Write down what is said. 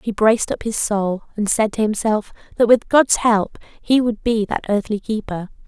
He braced up his soul and said to himself that with God's help he would be that earthly keeper.